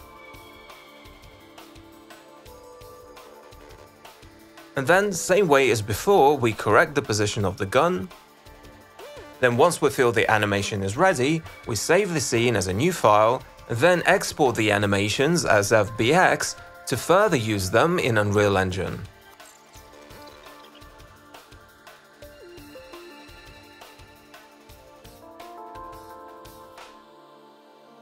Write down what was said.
And then, same way as before, we correct the position of the gun. Then once we feel the animation is ready, we save the scene as a new file, then export the animations as FBX to further use them in Unreal Engine.